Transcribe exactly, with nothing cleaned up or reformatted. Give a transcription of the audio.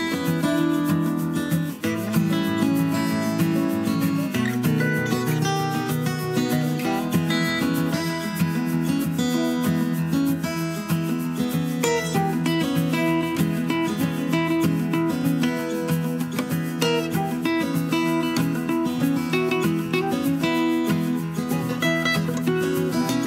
(no speech)